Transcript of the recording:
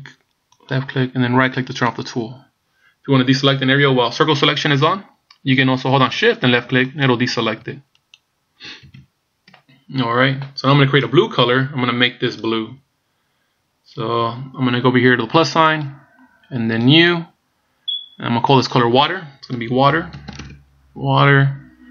left click, and then right click to turn off the tool. If you want to deselect an area while circle selection is on, you can also hold on shift and left click, and it'll deselect it. Alright, so I'm going to create a blue color. I'm going to make this blue. So I'm going to go over here to the plus sign, and then new. And I'm going to call this color water. It's going to be water.